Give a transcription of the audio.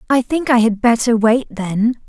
I think I had better wait then.